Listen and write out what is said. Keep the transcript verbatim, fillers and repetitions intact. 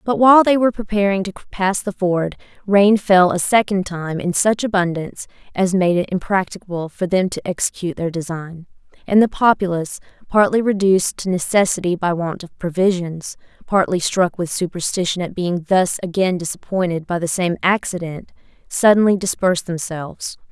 But while they were preparing to pass the ford, rain fell a second time in such abundance as made it impracticable for them to execute their design. And the populace, partly reduced to necessity by want of provisions, partly struck with superstition at being thus again disappointed by the same accident, suddenly dispersed themselves.